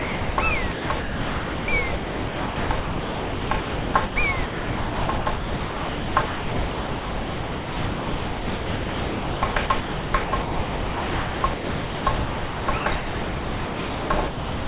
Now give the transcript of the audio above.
(no speech)